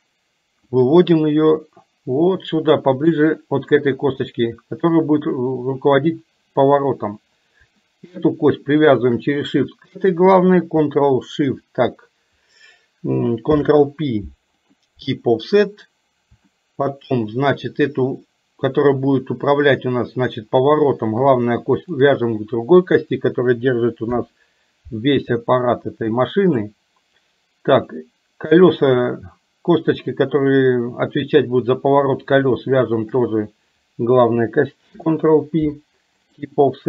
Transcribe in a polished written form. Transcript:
выводим ее вот сюда, поближе вот к этой косточке, которая будет руководить поворотом. Эту кость привязываем через Shift к этой главной, Ctrl-Shift, так, Ctrl-P, Keep Offset. Потом, значит, эту, которая будет управлять у нас, значит, поворотом, главная кость вяжем к другой кости, которая держит у нас весь аппарат этой машины. Так, колеса, косточки, которые отвечать будут за поворот колес, вяжем тоже главной кости, Ctrl-P, Keep Offset.